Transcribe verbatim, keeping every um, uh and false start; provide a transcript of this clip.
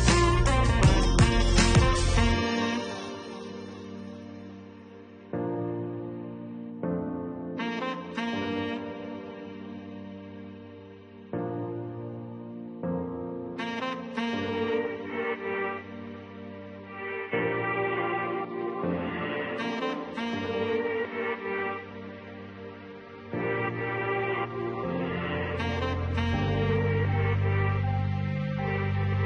(no speech)